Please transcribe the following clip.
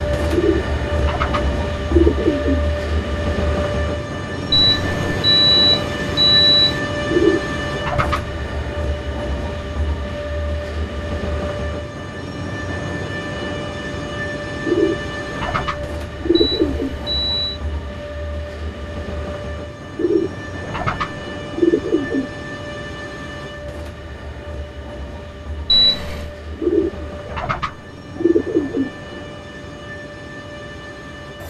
(no speech)